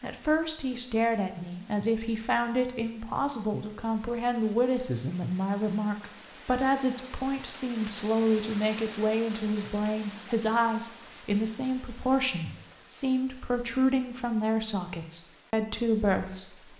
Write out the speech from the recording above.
At first he stared at me as if he found it impossible to comprehend the witticism in my remark; but as its point seemed slowly to make its way into his brain, his eyes, in the same proportion, seemed protruding from their sockets. He had 2 berths.